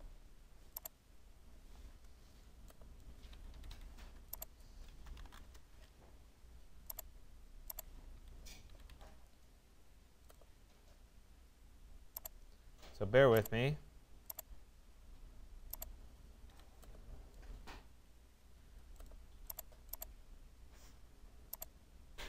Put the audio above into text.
So bear with me.